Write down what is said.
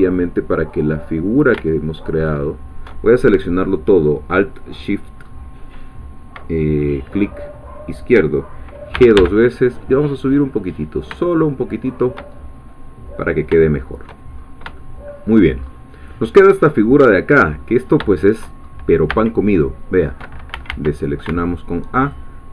Obviamente, para que la figura que hemos creado, voy a seleccionarlo todo, Alt Shift clic izquierdo, G 2 veces, y vamos a subir un poquitito, solo un poquitito, para que quede mejor. Muy bien, nos queda esta figura de acá, que esto pues es pero pan comido. Vea, deseleccionamos con A,